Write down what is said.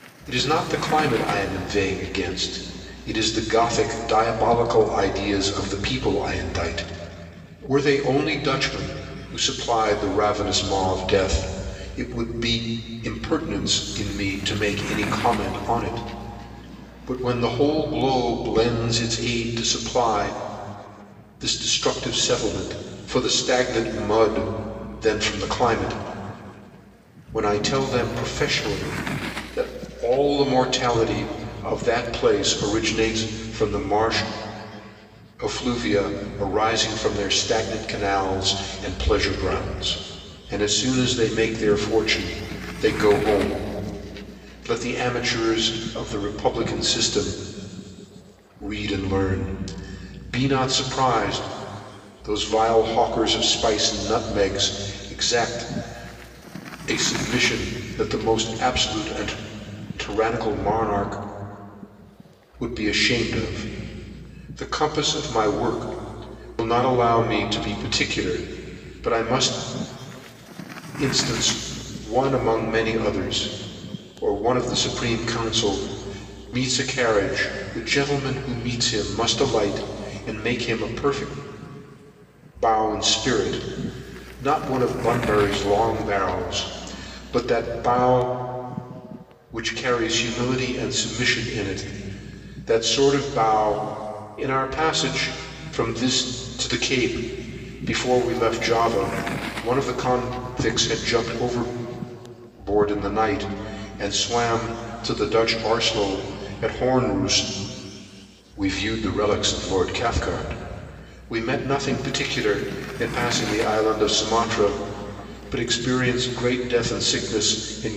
It is not the climate I am inveighing against. It is the Gothic, diabolical ideas of the people I indict. Were they only Dutchmen who supplied the ravenous maw of death, it would be impertinence in me to make any comment on it. But when the whole globe lends its aid to supply this destructive settlement for the stagnant mud then from the climate, when I tell them professionally that all the mortality of that place originates from the marsh effluvia arising from their stagnant canals and pleasure grounds, and as soon as they make their fortune, they go home. Let the amateurs of the Republican system read and learn. Be not surprised. Those vile hawkers of spice and nutmegs exact a submission that the most absolute and tyrannical monarch would be ashamed of. The compass of my work will not allow me to be particular, but I must instance one among many others, or one of the Supreme Council meets a carriage. The gentleman who meets him must alight and make him a perfect bow in spirit, not one of Bunbury's long barrels, but that bow which carries humility and submission in it, that sort of bow in our passage from this to the Cape. Before we left Java, one of the convicts had jumped overboard in the night and swam to the Dutch arsenal at Hoornroost. We viewed the relics of Lord Cathcart. We met nothing particular in passing the island of Sumatra, but experienced great death and sickness in